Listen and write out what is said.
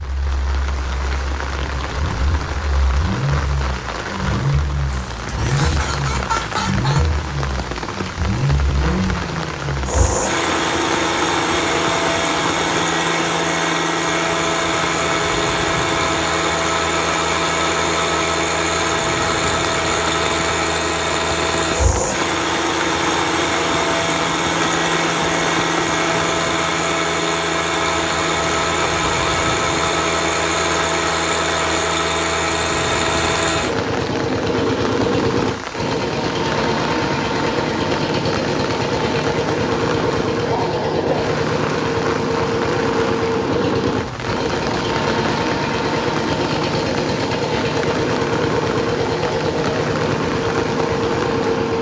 (no speech)